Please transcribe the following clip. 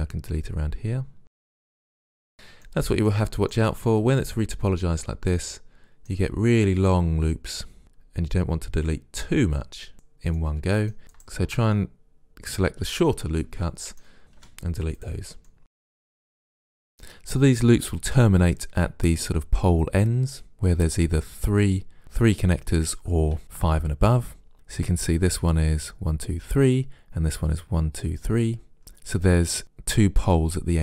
I can delete around here. That's what you will have to watch out for. When it's retopologized like this, you get really long loops and you don't want to delete too much in one go. So try and select the shorter loop cuts and delete those. So these loops will terminate at these sort of pole ends where there's either three connectors or 5 and above. So you can see this one is 1, 2, 3 and this one is 1, 2, 3. So there's 2 poles at the end.